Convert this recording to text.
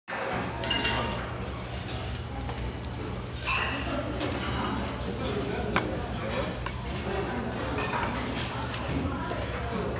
(no speech)